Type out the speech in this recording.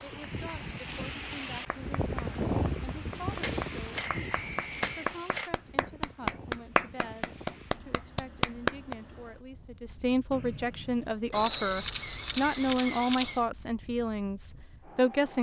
It was dark before he came back to his farm, and his father was still asleep. So Tom crept into the hut and went to bed, to expect an indignant or at least a disdainful rejection of the offer, not knowing all my thoughts and feelings, though guessing